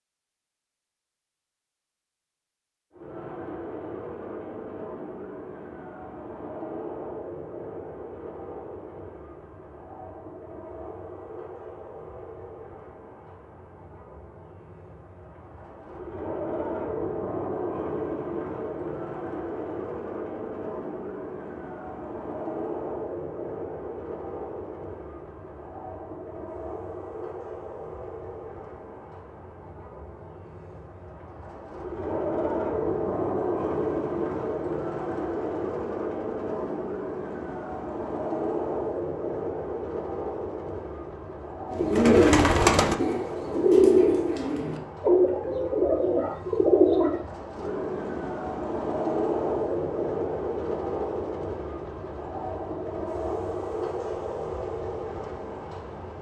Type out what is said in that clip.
(no speech)